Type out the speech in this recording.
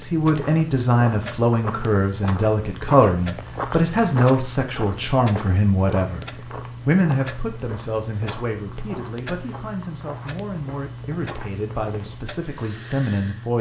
he would any design of flowing curves and delicate colouring, but it has no sexual charm for him whatever. Women have put themselves in his way repeatedly, but he finds himself more and more irritated by their specifically feminine foibles.